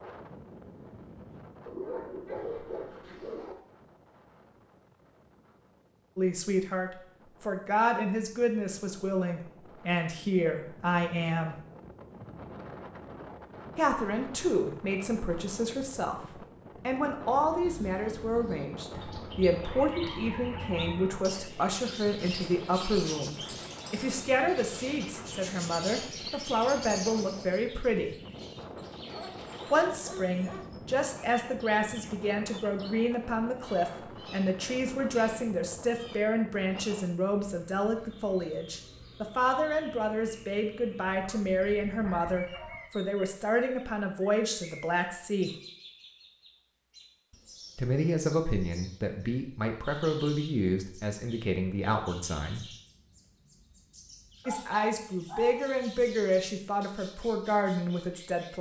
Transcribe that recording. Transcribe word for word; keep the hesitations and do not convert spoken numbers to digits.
Sweetheart, for God in his goodness was willing, and here I am. Catherine, too, made some purchases herself, and when all these matters were arranged, the important evening came which was to usher her into the upper room. "If you scatter the seeds," said her mother, "the flower bed will look very pretty." One spring, just as the grasses began to grow green upon the cliff, and the trees were dressing their stiff, barren branches in robes of delicate foliage, the father and brothers bade good-by to Mary and her mother, for they were starting upon a voyage to the Black Sea. Committee is of opinion that B might preferably be used as indicating the outward sign. His eyes grew bigger and bigger as she thought of her poor garden with its dead flowers.